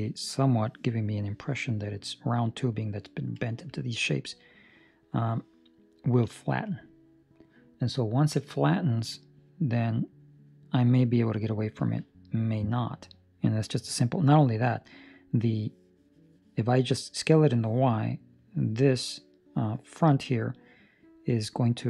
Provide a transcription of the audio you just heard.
somewhat giving me an impression that it's round tubing that's been bent into these shapes, will flatten. And so once it flattens, then I may be able to get away from it, may not. And that's just a simple, not only that, if I just scale it in the Y, this front here is going to